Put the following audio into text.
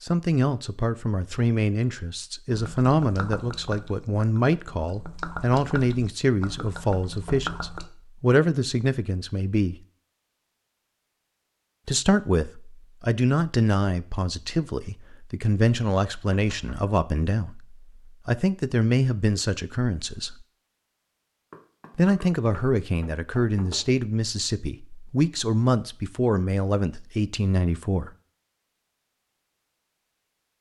Something else apart from our three main interests is a phenomena that looks like what one might call an alternating series of falls of fishes, whatever the significance may be. To start with, I do not deny positively the conventional explanation of up and down. I think that there may have been such occurrences. Then I think of a hurricane that occurred in the state of Mississippi weeks or months before May 11, 1894.